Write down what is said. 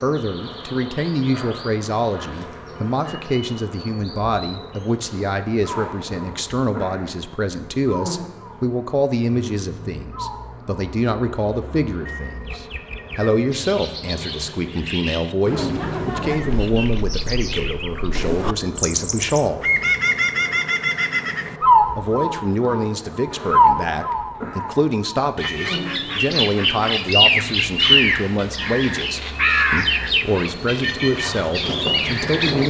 Further, to retain the usual phraseology, the modifications of the human body, of which the ideas represent external bodies as present to us, we will call the images of things, though they do not recall the figure of things. "Hello yourself," answered a squeaking female voice, which came from a woman with a petticoat over her shoulders in place of a shawl. A voyage from New Orleans to Vicksburg and back, including stoppages, generally entitled the officers and crew to a month's wages, or is present to itself until the